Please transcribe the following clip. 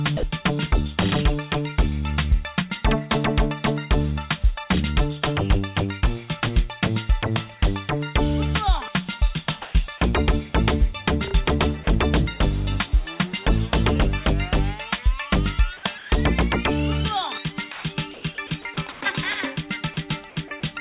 (no speech)